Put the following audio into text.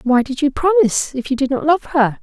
Why did you promise if you did not love her?